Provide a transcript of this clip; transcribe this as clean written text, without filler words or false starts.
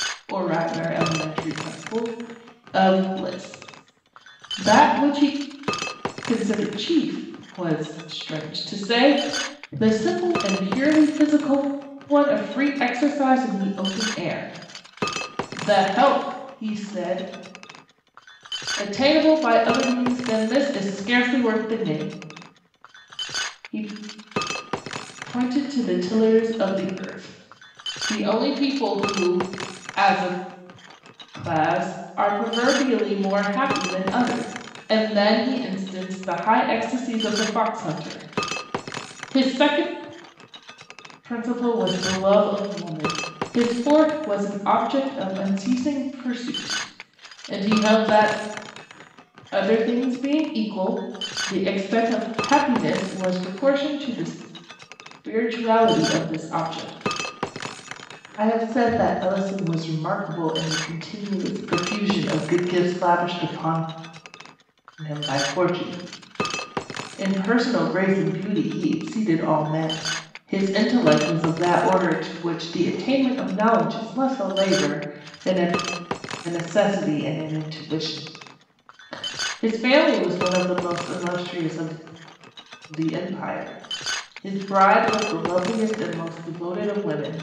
Alright, very elementary principle. Bliss. That which he considered chief was, strange to say, the simple and purely physical one of free exercise in the open air. The help, he said, attainable by other means than this is scarcely worth the name. He pointed to the tillers of the earth, the only people who, as a class, are proverbially more happy than others. And then he instanced the high ecstasies of the fox hunter. His second principle was the love of woman. His fourth was an object of unceasing pursuit. And he held that, other things being equal, the extent of happiness was proportioned to the spirituality of this object. I have said that Ellison was remarkable in the continuous profusion of good gifts lavished upon him by fortune. In personal grace and beauty he exceeded all men. His intellect was of that order to which the attainment of knowledge is less a labor than a necessity and an intuition. His family was one of the most illustrious of the empire. His bride was the loveliest and most devoted of women.